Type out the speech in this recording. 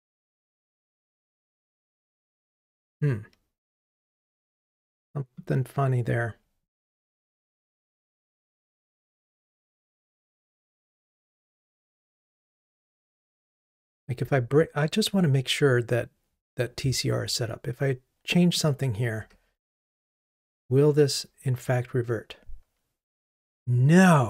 Something funny there. Like if I just want to make sure that TCR is set up. If I change something here, will this in fact revert? No.